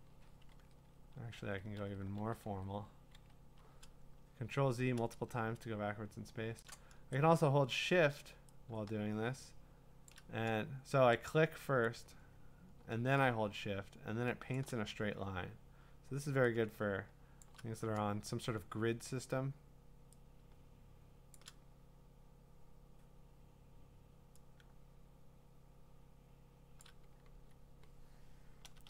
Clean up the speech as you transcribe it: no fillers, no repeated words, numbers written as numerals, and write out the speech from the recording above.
Actually, I can go even more formal. Control Z multiple times to go backwards in space. I can also hold Shift while doing this. And so I click first, and then I hold Shift, and then it paints in a straight line. So this is very good for things that are on some sort of grid system.